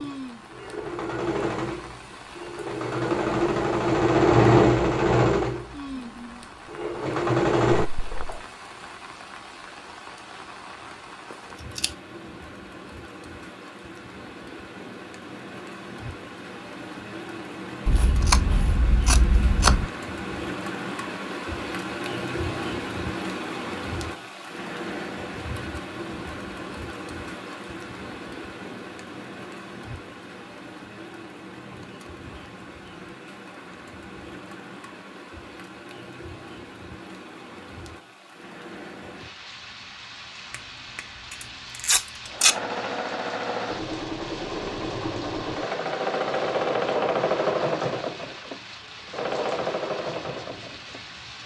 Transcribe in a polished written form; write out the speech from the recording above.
(no speech)